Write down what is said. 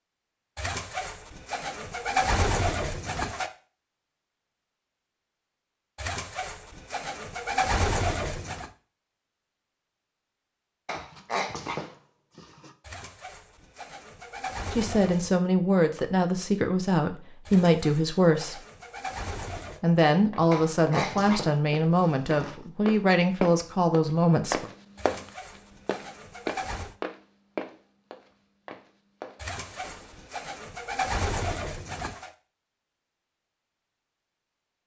She said in so many words that now the secret was out, he might do his worst. And then, all of a sudden, it flashed on me in a moment of, what do you writing fellows call those moments?